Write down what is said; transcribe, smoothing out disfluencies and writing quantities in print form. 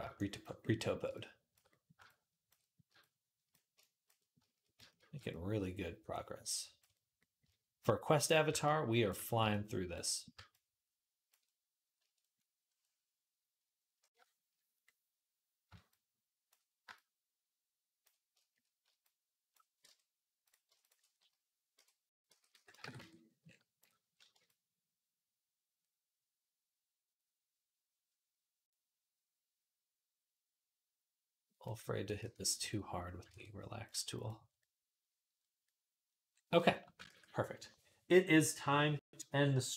retopoed. Making really good progress. For Quest Avatar, we are flying through this. Afraid to hit this too hard with the relax tool. Okay, perfect. It is time to end the